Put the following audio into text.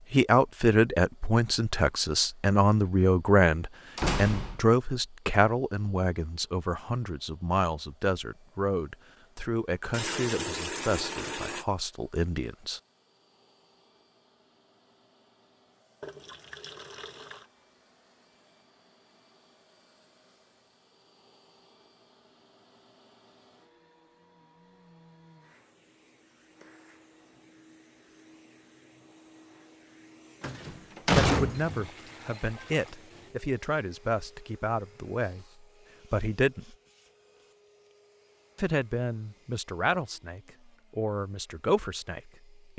He outfitted at points in Texas and on the Rio Grande, and drove his cattle and wagons over hundreds of miles of desert road through a country that was infested by hostile Indians. Would never have been it if he had tried his best to keep out of the way, but he didn't. If it had been Mr. Rattlesnake or Mr. Gopher Snake,